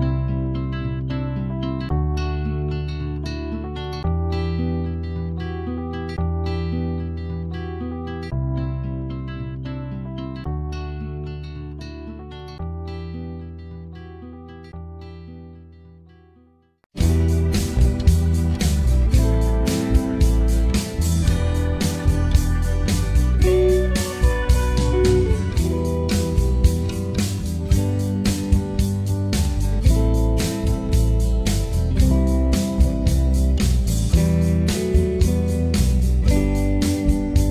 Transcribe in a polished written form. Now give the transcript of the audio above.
(no speech)